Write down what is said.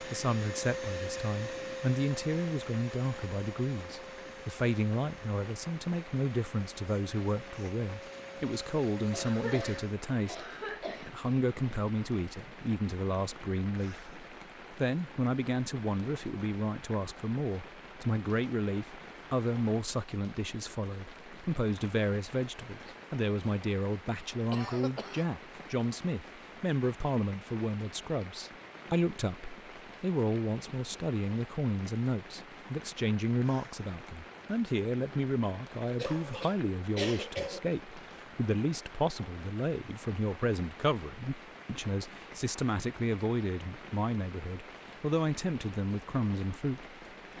The sun had set by this time, and the interior was growing darker by degrees. The fading light, however, seemed to make no difference to those who worked or read. It was cold and somewhat bitter to the taste, yet hunger compelled me to eat it, even to the last green leaf. Then, when I began to wonder if it would be right to ask for more, to my great relief, other more succulent dishes followed, composed of various vegetables. And there was my dear old bachelor uncle, Jack, John Smith, Member of Parliament for Wormwood Scrubs. I looked up. They were all once more studying the coins and notes, and exchanging remarks about them. And here, let me remark, I approve highly of your wish to escape, with the least possible delay from your present covering, which has systematically avoided my neighbourhood, although I tempted them with crumbs and fruit.